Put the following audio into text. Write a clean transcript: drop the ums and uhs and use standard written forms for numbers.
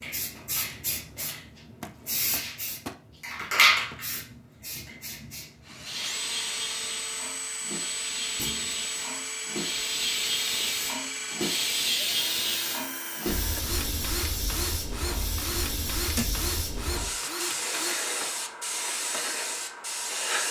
(no speech)